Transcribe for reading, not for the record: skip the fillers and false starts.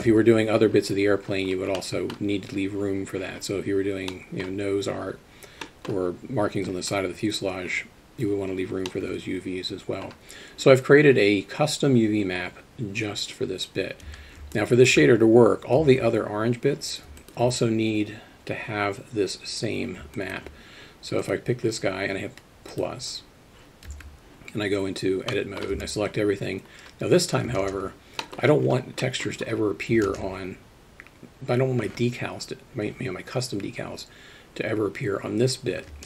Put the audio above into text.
If you were doing other bits of the airplane, you would also need to leave room for that. So if you were doing nose art or markings on the side of the fuselage, you would want to leave room for those UVs as well. So I've created a custom UV map just for this bit. Now for this shader to work, all the other orange bits also need to have this same map. So if I pick this guy and I hit plus, and I go into edit mode and I select everything. Now this time, however, I don't want textures to ever appear on, I don't want my decals, my custom decals to ever appear on this bit.